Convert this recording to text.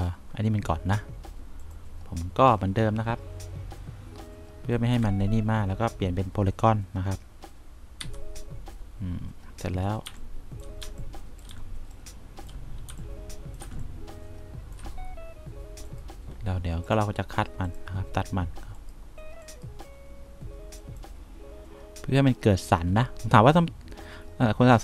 อันนี้มันก่อนนะผมก็เหมือนเดิมนะครับเพื่อไม่ให้มันในนี่มากแล้วก็เปลี่ยนเป็นโพลีกอนนะครับเสร็จแล้วเดี๋ยวก็เราก็จะคัดมันนะครับตัดมันเพื่อมันเกิดสันนะถามว่าคน